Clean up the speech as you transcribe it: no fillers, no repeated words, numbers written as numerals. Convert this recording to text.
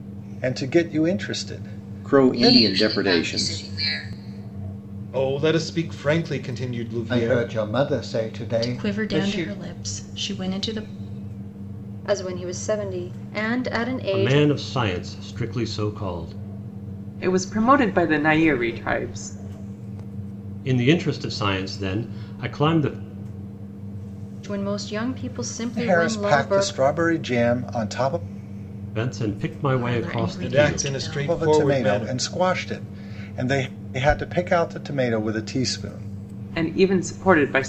and to get you interested. Crow-Indian depredations. Oh, let us speak frankly, continued Louviere. I heard your mother say today... quivered down to her lips. She went into the... as when he was 70, and at an age... a man of science, strictly so called. It was promoted by the Nairi tribes. In the interest of science, then, I climbed the... when most young people simply Harris packed the strawberry jam on top of... fence and picked my way across the field in a straightforward tomato manner. And squashed it. And they had to pick out the tomato with a teaspoon. And even supported by